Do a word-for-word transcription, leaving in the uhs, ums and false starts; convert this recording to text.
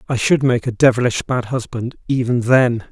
I should make a devilish bad husband even then.